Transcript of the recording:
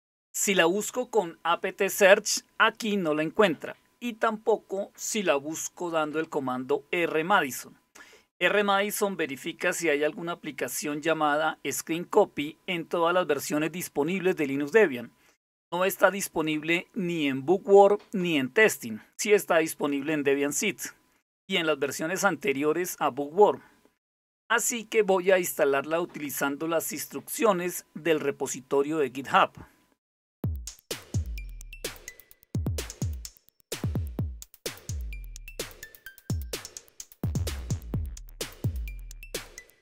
Si la busco con apt search, aquí no la encuentra. Y tampoco si la busco dando el comando rmadison. Rmadison verifica si hay alguna aplicación llamada Screen Copy en todas las versiones disponibles de Linux Debian. No está disponible ni en Bookworm ni en Testing. Sí está disponible en Debian Seed y en las versiones anteriores a Bookworm. Así que voy a instalarla utilizando las instrucciones del repositorio de GitHub.